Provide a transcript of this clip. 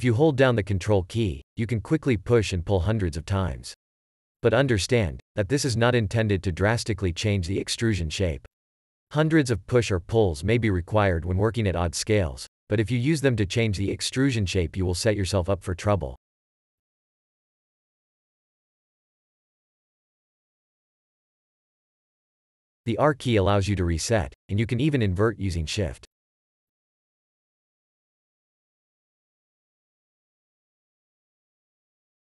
If you hold down the control key, you can quickly push and pull hundreds of times. But understand that this is not intended to drastically change the extrusion shape. Hundreds of push or pulls may be required when working at odd scales, but if you use them to change the extrusion shape, you will set yourself up for trouble. The R key allows you to reset, and you can even invert using Shift.